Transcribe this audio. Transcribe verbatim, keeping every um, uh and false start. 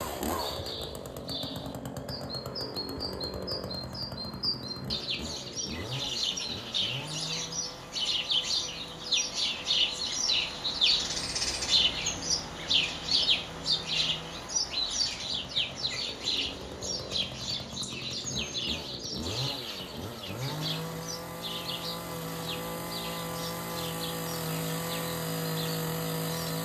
(no speech)